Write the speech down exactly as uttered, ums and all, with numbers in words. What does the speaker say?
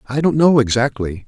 I don't know exactly.